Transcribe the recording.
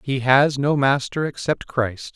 He has no master except Christ.